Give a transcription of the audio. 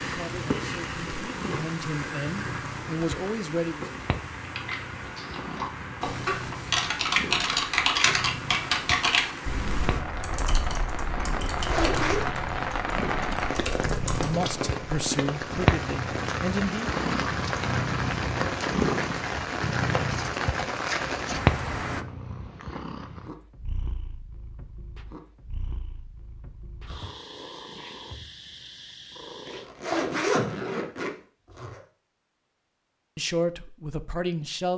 Conversation completely come to an end and was always ready to... must pursue crookedly, and indeed... short with a parting shell